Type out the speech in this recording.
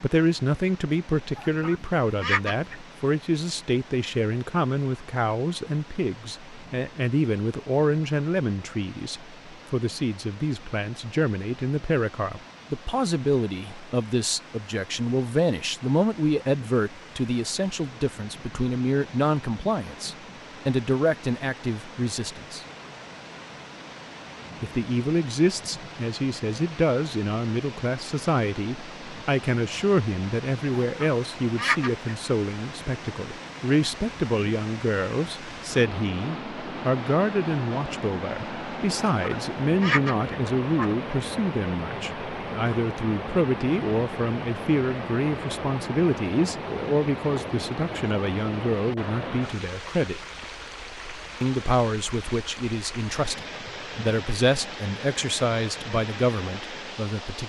But there is nothing to be particularly proud of in that, for it is a state they share in common with cows and pigs, and even with orange and lemon trees, for the seeds of these plants germinate in the pericarp. The plausibility of this objection will vanish the moment we advert to the essential difference between a mere non-compliance and a direct and active resistance. If the evil exists, as he says it does in our middle-class society, I can assure him that everywhere else he would see a consoling spectacle. Respectable young girls, said he, are guarded and watched over. Besides, men do not, as a rule, pursue them much, either through probity or from a fear of grave responsibilities, or because the seduction of a young girl would not be to their credit. The powers with which it is entrusted, that are possessed and exercised by the government of the particular